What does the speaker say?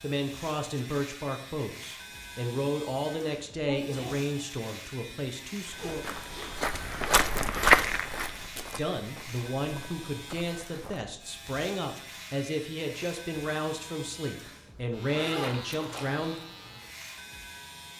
The men crossed in birch bark boats and rowed all the next day in a rainstorm to a place 20. Dunn, the one who could dance the best, sprang up as if he had just been roused from sleep and ran and jumped round